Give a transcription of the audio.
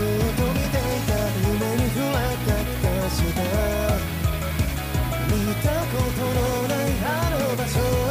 (no speech)